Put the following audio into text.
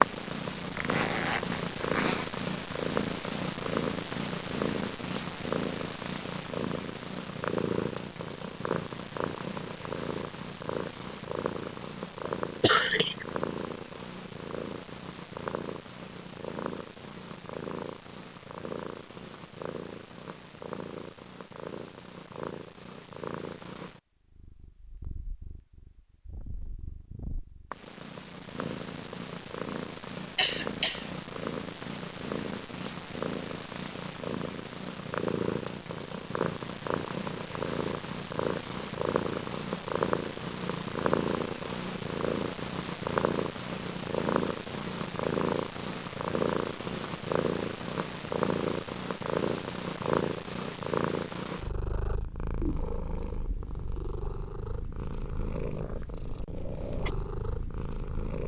(no speech)